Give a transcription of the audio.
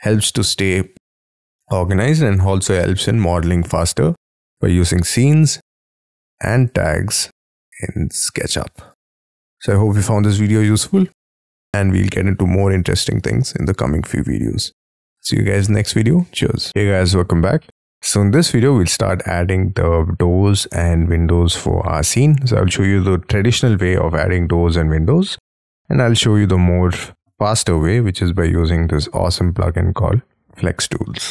helps to stay organized and also helps in modeling faster by using scenes and tags in SketchUp. So I hope you found this video useful, and we'll get into more interesting things in the coming few videos. See you guys next video. Cheers. Hey guys, welcome back. So in this video, we'll start adding the doors and windows for our scene. So I'll show you the traditional way of adding doors and windows, and I'll show you the more faster way, which is by using this awesome plugin called Flex Tools.